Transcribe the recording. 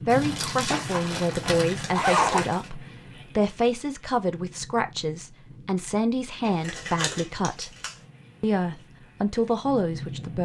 Very crestfallen were the boys as they stood up, their faces covered with scratches and Sandy's hand badly cut. The earth until the hollows which the